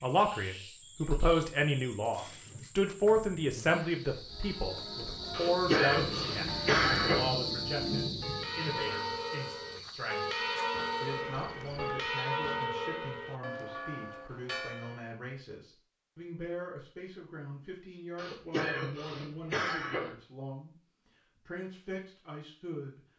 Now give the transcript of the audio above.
A Locrian, who proposed any new law, stood forth in the assembly of the people with a cord round his neck. The law was rejected. Innovator instantly strangled. It is not one of the casual and shifting forms of speech produced by nomad races. Leaving bare a space of ground 15 yards wide and more than 100 yards long, transfixed I stood,